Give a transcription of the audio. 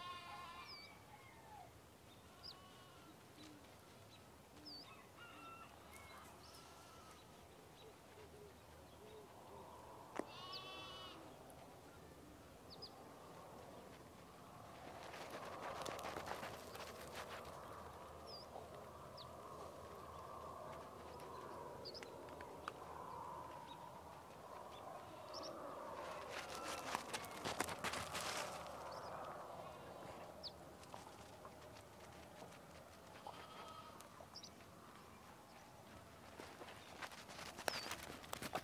(no speech)